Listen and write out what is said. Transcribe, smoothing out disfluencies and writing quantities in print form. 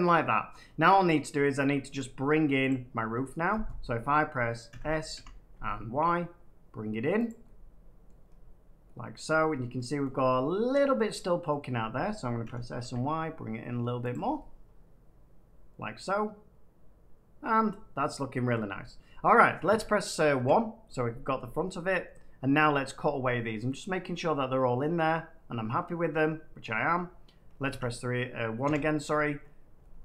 like that. Now all I need to do is I need to just bring in my roof now. So if I press S and Y, bring it in like so, and you can see we've got a little bit still poking out there. So I'm going to press S and Y, bring it in a little bit more like so, and that's looking really nice. All right, let's press 1. So we've got the front of it, and now let's cut away these. I'm just making sure that they're all in there and I'm happy with them, which I am. Let's press 1 again, sorry.